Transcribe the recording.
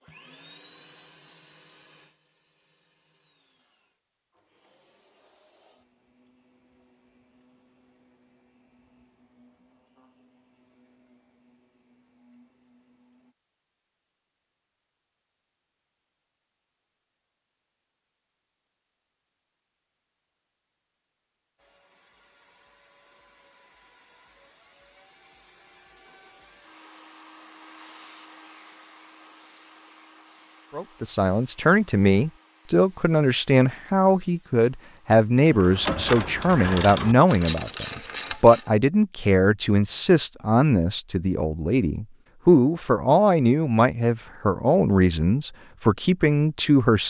Broke the silence, turning to me. Still couldn't understand how he could have neighbors so charming without knowing about them. But I didn't care to insist on this to the old lady, who, for all I knew, might have her own reasons for keeping to herself